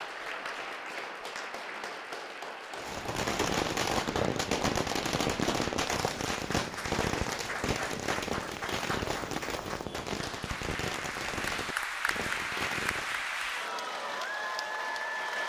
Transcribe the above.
(no speech)